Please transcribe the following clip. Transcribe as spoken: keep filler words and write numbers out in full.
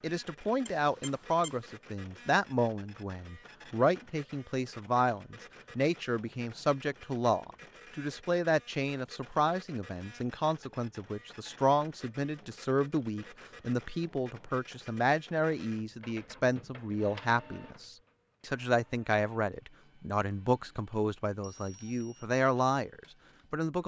It is to point out in the progress of things that moment when, right taking place of violence, nature became subject to law, to display that chain of surprising events in consequence of which the strong submitted to serve the weak and the people to purchase imaginary ease at the expense of real happiness. Such as I think I have read it, not in books composed by those like you, for they are liars, but in the book